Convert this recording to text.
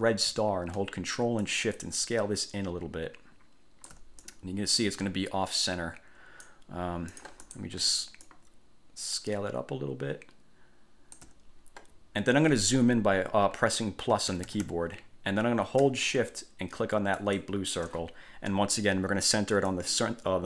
red star and hold Control and Shift and scale this in a little bit. And you can see it's going to be off center. Let me just scale it up a little bit. And then I'm going to zoom in by pressing plus on the keyboard. And then I'm going to hold Shift and click on that light blue circle. And once again, we're going to center it on the